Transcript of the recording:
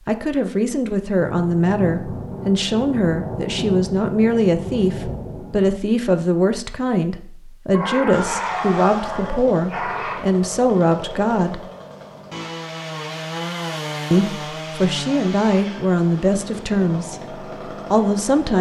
I could have reasoned with her on the matter, and shown her that she was not merely a thief, but a thief of the worst kind, a Judas who robbed the poor, and so robbed God. For she and I were on the best of terms, although sometimes